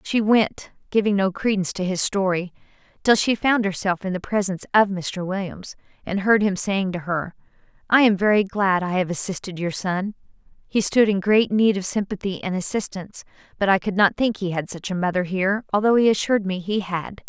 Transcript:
She went, giving no credence to his story, till she found herself in the presence of Mr. Williams, and heard him saying to her, "I am very glad I have assisted your son. He stood in great need of sympathy and assistance, but I could not think he had such a mother here, although he assured me he had."